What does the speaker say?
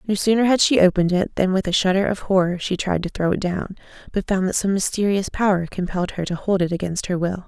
No sooner had she opened it than with a shudder of horror she tried to throw it down, but found that some mysterious power compelled her to hold it against her will.